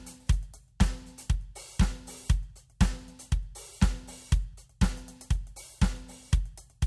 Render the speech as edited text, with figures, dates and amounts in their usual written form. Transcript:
(no speech)